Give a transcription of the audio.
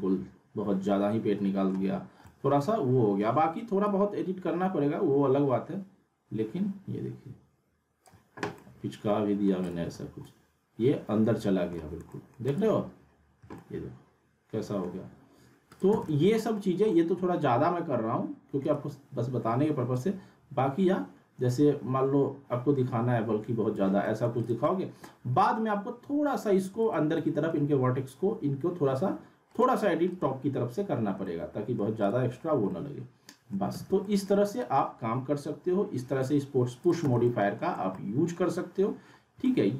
बहुत ज़्यादा ही पेट निकाल दिया, थोड़ा सा वो हो गया। बाकी थोड़ा बहुत एडिट करना पड़ेगा, वो अलग बात है। लेकिन ये देखिए पिचका भी दिया मैंने ऐसा कुछ, ये अंदर चला गया बिल्कुल, देख रहे हो, ये देखो कैसा हो गया। तो ये सब चीज़ें, ये तो थोड़ा ज़्यादा मैं कर रहा हूँ क्योंकि आपको बस बताने के पर्पज़ से। बाकी या जैसे मान लो आपको दिखाना है बल्कि बहुत ज़्यादा ऐसा कुछ दिखाओगे, बाद में आपको थोड़ा सा इसको अंदर की तरफ, इनके वर्टेक्स को, इनको थोड़ा सा एडिट टॉप की तरफ से करना पड़ेगा ताकि बहुत ज़्यादा एक्स्ट्रा वो ना लगे बस। तो इस तरह से आप काम कर सकते हो, इस तरह से इस पुश मॉडिफायर का आप यूज कर सकते हो, ठीक है।